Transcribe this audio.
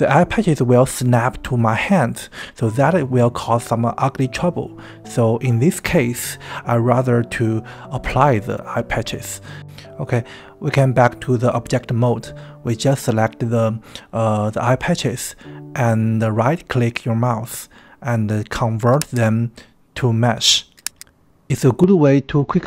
the eye patches will snap to my hand, so that it will cause some ugly trouble. So in this case, I rather to apply the eye patches. Okay, we can back to the object mode. We just select the eye patches and right click your mouse and convert them to mesh. It's a good way to quickly